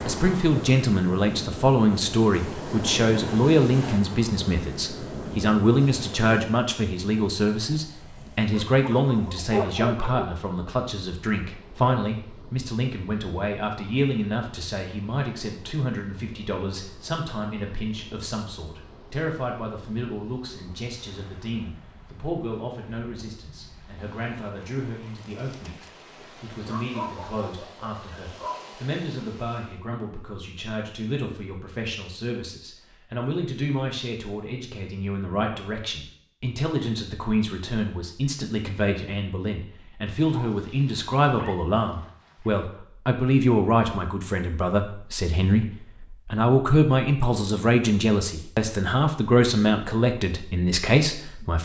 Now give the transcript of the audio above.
A Springfield gentleman relates the following story, which shows Lawyer Lincoln's business methods, his unwillingness to charge much for his legal services, and his great longing to save his young partner from the clutches of drink. Finally, Mr. Lincoln went away after yielding enough to say he might accept $250 sometime in a pinch of some sort. Terrified by the formidable looks and gestures of the demon, the poor girl offered no resistance, and her grandfather drew her into the opening, which was immediately closed after her. The members of the bar here grumble because you charge too little for your professional services, and I'm willing to do my share toward educating you in the right direction. Intelligence of the Queen's return was instantly conveyed to Anne Boleyn, and filled her with indescribable alarm. "Well, I believe you are right, my good friend and brother," said Henry, "and I will curb my impulses of rage and jealousy. Less than half the gross amount collected in this case, my